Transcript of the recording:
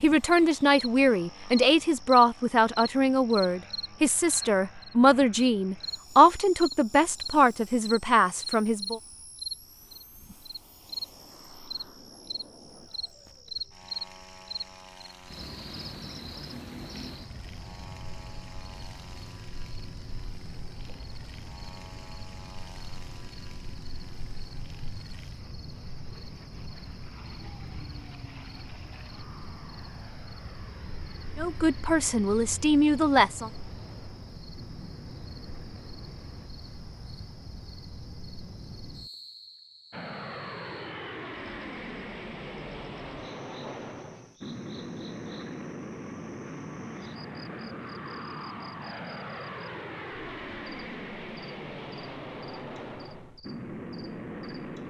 He returned at night weary and ate his broth without uttering a word. His sister, Mother Jean, often took the best part of his repast from his bowl. No good person will esteem you the less on.